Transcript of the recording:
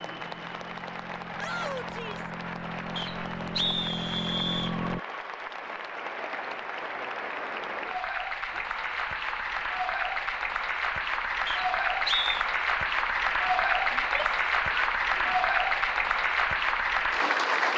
(no speech)